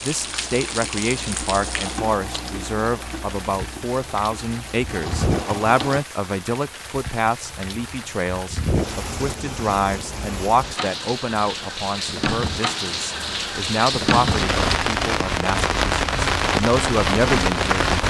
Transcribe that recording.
This state recreation park and forest reserve of about 4,000 acres, a labyrinth of idyllic footpaths and leafy trails, of twisted drives and walks that open out upon superb vistas, is now the property of the people of Massachusetts, and those who have never been here